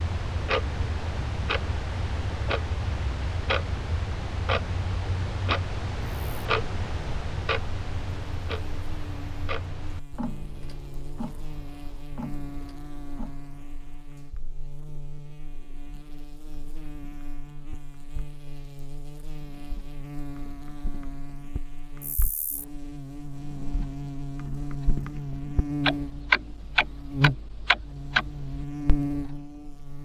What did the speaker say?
(no speech)